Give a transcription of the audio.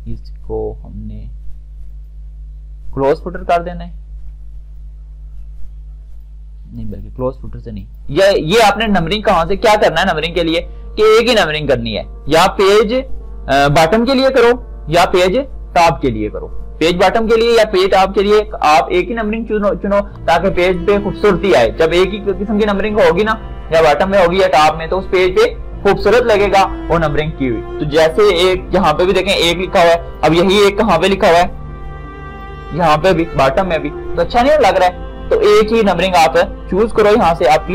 इसको हमने close footer कर देना है, नहीं बल्कि क्लोज फुटर से नहीं, ये आपने नंबरिंग कहां से क्या करना है नंबरिंग के लिए कि एक ही नंबरिंग करनी है, या पेज बॉटम के लिए करो या पेज टॉप के लिए करो, पेज बॉटम के लिए या पेज टॉप के लिए आप एक ही नंबरिंग चुनो ताकि पेज पे खूबसूरती आए। जब एक ही किस्म की नंबरिंग होगी ना, या बॉटम में होगी या टॉप में, तो उस पेज पे खूबसूरत लगेगा वो नंबरिंग की हुई। तो जैसे एक यहाँ पे भी देखें एक लिखा हुआ है, अब यही एक कहां पे लिखा हुआ है, यहाँ पे भी बॉटम में भी, तो अच्छा नहीं लग रहा है। तो एक ही नंबरिंग आप चूज करो यहाँ से, आप